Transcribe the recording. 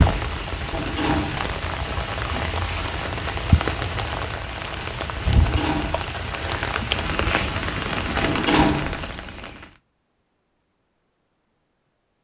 (no speech)